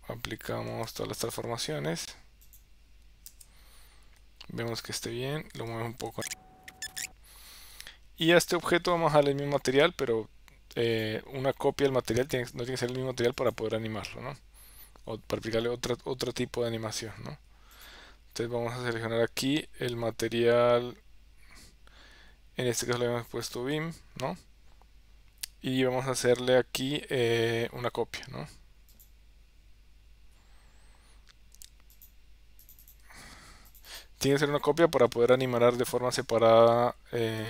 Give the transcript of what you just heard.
aplicamos todas las transformaciones, vemos que esté bien, lo movemos un poco y a este objeto vamos a darle el mismo material, pero una copia del material no tiene que ser el mismo material para poder animarlo, ¿no? O para aplicarle otro tipo de animación, ¿no? Entonces vamos a seleccionar aquí el material, en este caso le hemos puesto BIM, ¿no? Y vamos a hacerle aquí una copia, ¿no? Tiene que ser una copia para poder animar de forma separada